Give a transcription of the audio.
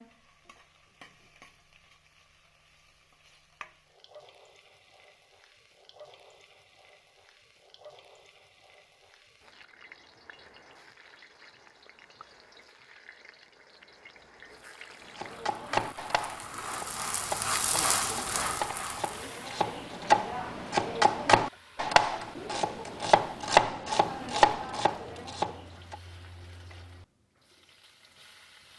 (no speech)